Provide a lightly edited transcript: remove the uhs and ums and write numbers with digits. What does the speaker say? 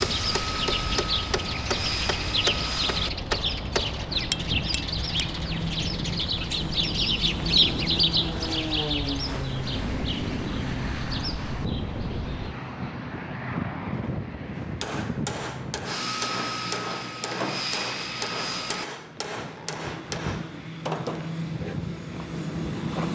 (no speech)